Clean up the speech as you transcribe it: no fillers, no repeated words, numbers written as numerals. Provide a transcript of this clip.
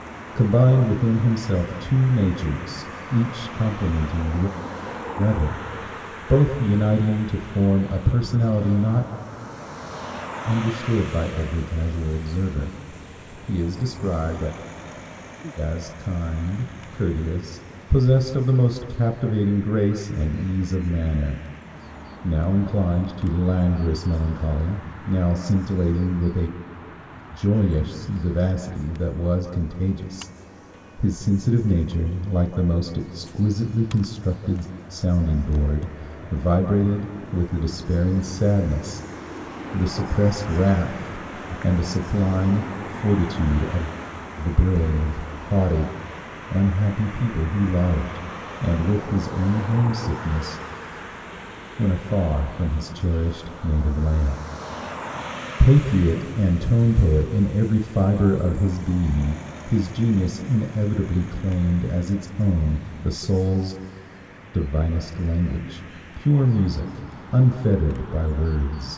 combined within himself two natures, each complementing the other, both uniting to form a personality not understood by every casual observer. He is described as kind, courteous, possessed of the most captivating grace and ease of manner, now inclined to languorous melancholy, now scintillating with a joyous vivacity that was contagious. His sensitive nature, like the most exquisitely constructed sounding board, vibrated with the despairing sadness, the suppressed wrath, and the sublime fortitude of the brave, haughty, unhappy people he loved, and with his own homesickness when afar from his cherished native land. Patriot and tone poet in every fiber of his being, his genius inevitably claimed as its own the soul's divinest language, pure music, unfettered by words.